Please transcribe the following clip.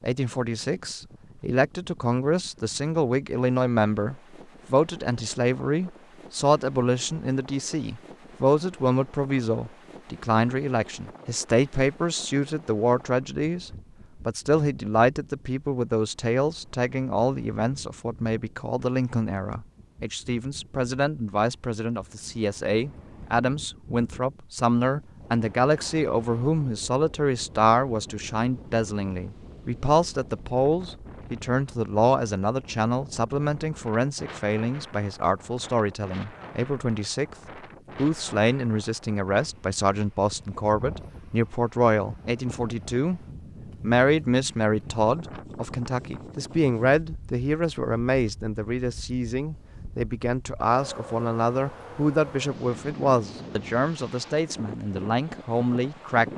1846, elected to Congress, the single Whig Illinois member, voted anti-slavery, sought abolition in the D.C., voted Wilmot Proviso, declined re-election. His state papers suited the war tragedies, but still he delighted the people with those tales, tagging all the events of what may be called the Lincoln era. H. Stevens, President and Vice President of the CSA, Adams, Winthrop, Sumner, and the galaxy over whom his solitary star was to shine dazzlingly. Repulsed at the polls, he turned to the law as another channel, supplementing forensic failings by his artful storytelling. April 26th, Booth slain in resisting arrest by Sergeant Boston Corbett near Port Royal. 1842, married Miss Mary Todd of Kentucky. This being read, the hearers were amazed, and the readers ceasing, they began to ask of one another who that Bishop Wilfrid was. The germs of the statesman in the lank, homely, cracked